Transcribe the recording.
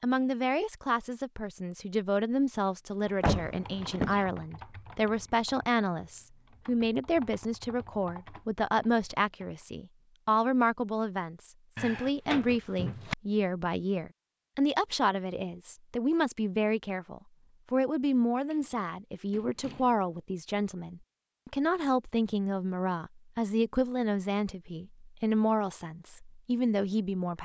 Among the various classes of persons who devoted themselves to literature in ancient Ireland, there were special annalists, who made it their business to record, with the utmost accuracy, all remarkable events, simply and briefly, year by year. And the upshot of it is that we must be very careful, for it would be more than sad if you were to quarrel with these gentlemen. I cannot help thinking of Marat as the equivalent of Xantippe in a moral sense, even though he be more